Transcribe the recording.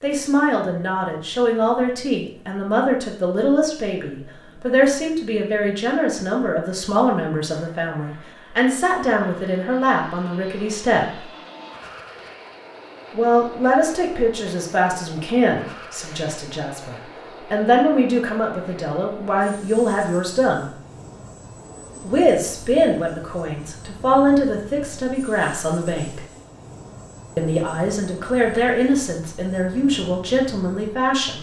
They smiled and nodded, showing all their teeth, and the mother took the littlest baby, for there seemed to be a very generous number of the smaller members of the family, and sat down with it in her lap on the rickety step. "Well, let us take pictures as fast as we can," suggested Jasper. "And then when we do come up with Adela, why, you'll have yours done." Whiz, spin went the coins, to fall into the thick stubby grass on the bank. In the eyes and declared their innocence in their usual gentlemanly fashion.